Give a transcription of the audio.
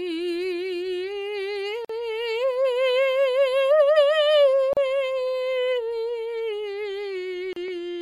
(no speech)